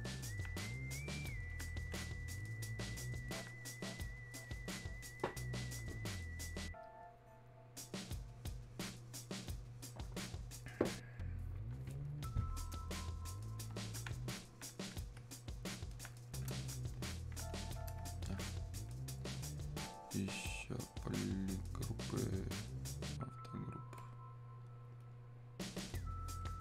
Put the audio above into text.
Еще полигруппы, автогрупп.